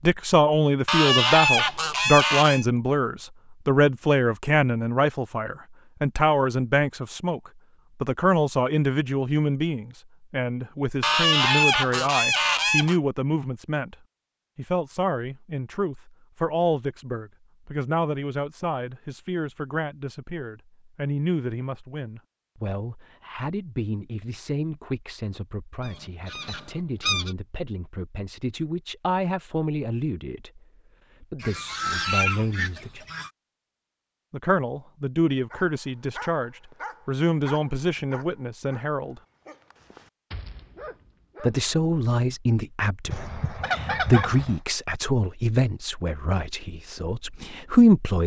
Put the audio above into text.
Dick saw only the field of battle, dark lines and blurs, the red flare of cannon and rifle fire, and towers and banks of smoke, but the colonel saw individual human beings, and, with his trained military eye, he knew what the movements meant. He felt sorry, in truth, for all Vicksburg, because now that he was outside, his fears for Grant disappeared, and he knew that he must win. Well, had it been if the same quick sense of propriety had attended him in the peddling propensity to which I have formerly alluded. But this was by no means the case. The colonel, the duty of courtesy discharged, resumed his own position of witness and herald. That the soul lies in the abdomen. The Greeks, at all events, were right, he thought, who employed